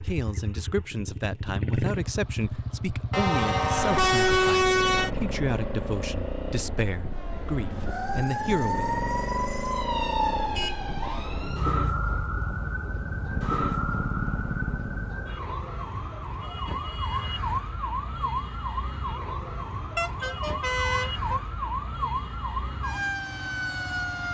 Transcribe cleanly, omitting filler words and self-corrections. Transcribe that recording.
Tales and descriptions of that time, without exception, speak only of self-sacrifice, patriotic devotion, despair, grief, and the heroism.